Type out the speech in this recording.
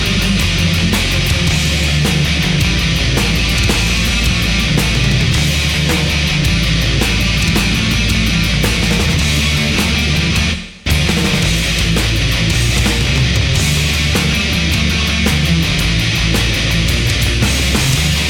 (no speech)